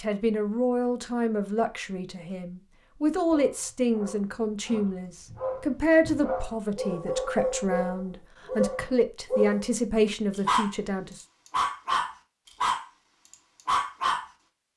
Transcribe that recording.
It had been a royal time of luxury to him, with all its stings and contumelies, compared to the poverty that crept round and clipped the anticipation of the future down to